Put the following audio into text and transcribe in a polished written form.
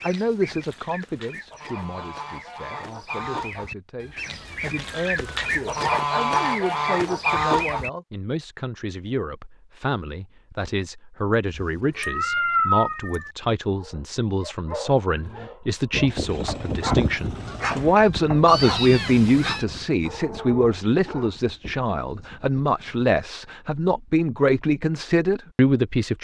I know this is a confidence, she modestly said, after a little hesitation, and in earnest fear. I know you would say this to no one else. In most countries of Europe, family, that is, hereditary riches, marked with titles and symbols from the sovereign, is the chief source of distinction. The wives and mothers we have been used to see since we were as little as this child, and much less, have not been greatly considered. With a piece of